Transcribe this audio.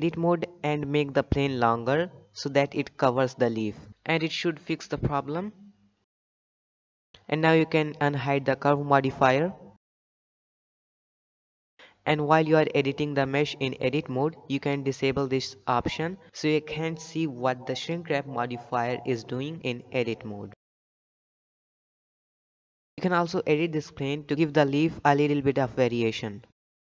edit mode and make the plane longer so that it covers the leaf, and it should fix the problem. And now you can unhide the curve modifier. And while you are editing the mesh in edit mode, you can disable this option so you can't see what the shrink wrap modifier is doing in edit mode. You can also edit this plane to give the leaf a little bit of variation.